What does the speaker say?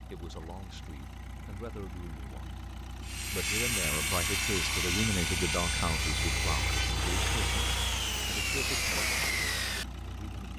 It was a long street, and rather a gloomy one. But here and there a brighter trace that illuminated the dark houses with flowers and gay curtains, and a perfect